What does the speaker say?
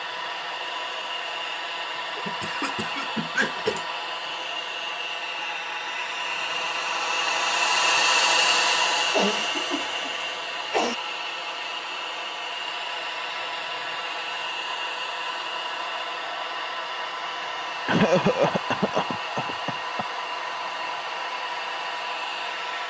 (no speech)